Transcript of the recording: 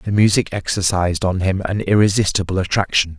The music exercised on him an irresistible attraction.